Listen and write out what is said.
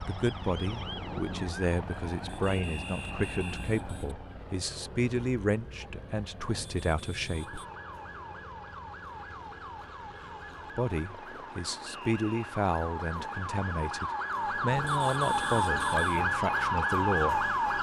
The good body, which is there because its brain is not quick and capable, is speedily wrenched and twisted out of shape. Body is speedily fouled and contaminated. Men are not bothered by the infraction of the law.